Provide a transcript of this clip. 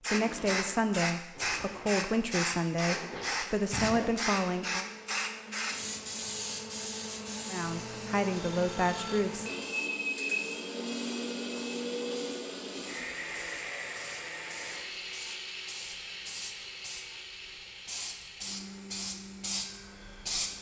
The next day was Sunday, a cold, wintry Sunday, for the snow had been falling around, hiding the low thatched roofs.